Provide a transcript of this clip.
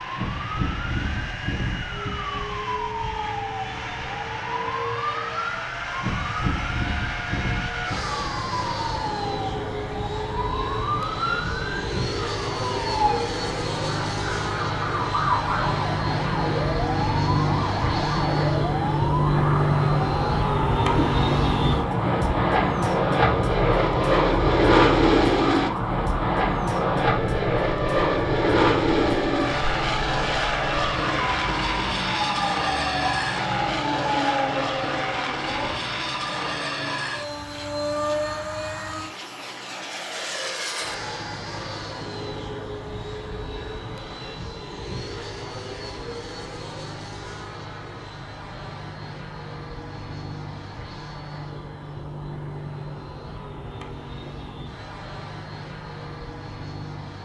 (no speech)